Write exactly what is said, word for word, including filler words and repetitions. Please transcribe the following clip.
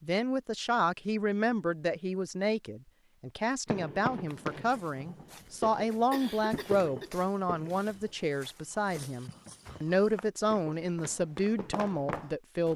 Then with a shock he remembered that he was naked, and casting about him for covering, saw a long black robe thrown on one of the chairs beside him, a note of its own in the subdued tumult that filled